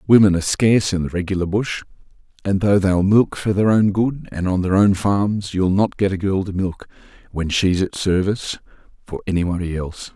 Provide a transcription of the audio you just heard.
Women are scarce in the regular bush, and though they'll milk for their own good and on their own farms, you'll not get a girl to milk when she's at service for anybody else.